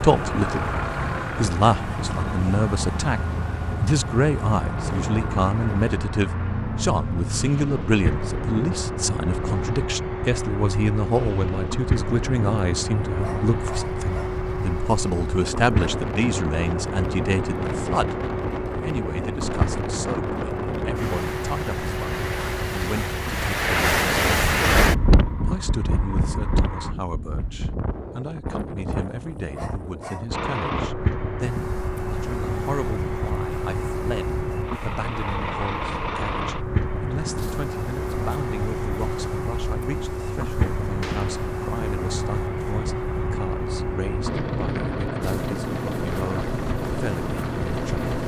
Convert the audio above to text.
Stopped a little. His laugh was like a nervous attack, and his grey eyes, usually calm and meditative, shone with singular brilliance at the least sign of contradiction. Scarcely was he in the hall when my tutor's glittering eyes seemed to have looked for something. Impossible to establish that these remains antedated the flood. Anyway, they discussed it so when everybody tied up his fire and went to take the I stood in with Sir Thomas Hawerburch, and I accompanied him every day to the woods in his carriage. Then, uttering a horrible cry, I fled, abandoning the horse and carriage. In less than 20 minutes, bounding over the rocks and brush, I reached the threshold of the house and cried in a startled voice. Cars raised by the wind clouds of rocky road fell again in the track.